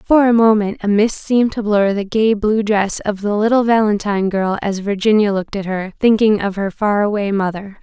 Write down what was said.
For a moment, a mist seemed to blur the gay blue dress of the little Valentine girl as Virginia looked at her, thinking of her faraway mother.